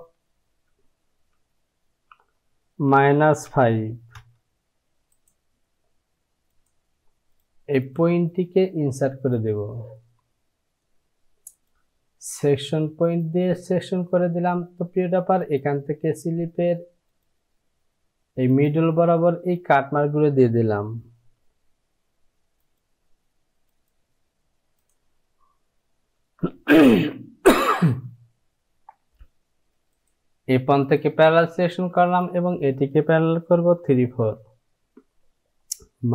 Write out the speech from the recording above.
-5 এই পয়েন্টটিকে ইনসার্ট করে দেব। Section point দিয়ে সেকশন করে দিলাম। তো প্রিয় টপার, এখান থেকে স্লিপের এই মিডল বরাবর এই কাট মার্কগুলো দিয়ে দিলাম। এই পয়েন্ট থেকে প্যারালাল সেকশন করলাম এবং এটিকে প্যারালাল করব 3, 4